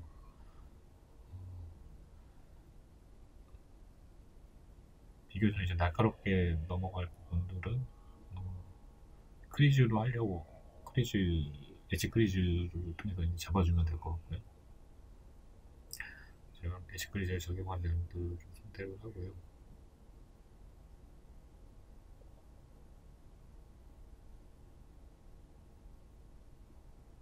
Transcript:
비교적 이제 날카롭게 넘어갈 부분들은 크리즈로 하려고 엣지 크리즈를 통해서 잡아주면 될 것 같고요. 제가 엣지 크리즈에 적용한 램도 좀 선택을 하고요.